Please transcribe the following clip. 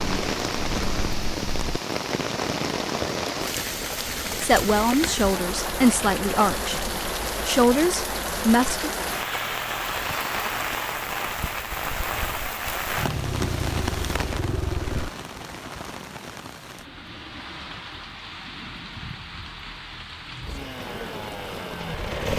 Set well on the shoulders and slightly arch. Shoulders, muscular.